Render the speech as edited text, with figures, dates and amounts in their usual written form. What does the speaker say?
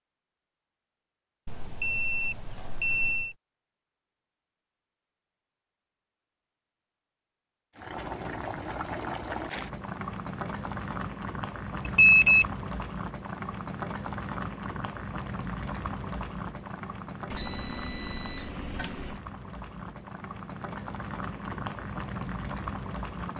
(no speech)